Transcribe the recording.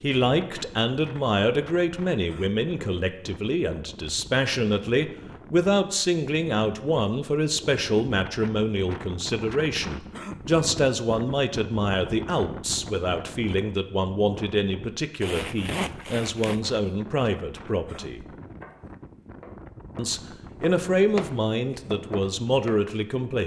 He liked and admired a great many women collectively and dispassionately, without singling out one for especial matrimonial consideration, just as one might admire the Alps without feeling that one wanted any particular peak as one's own private property. In a frame of mind that was moderately complacent,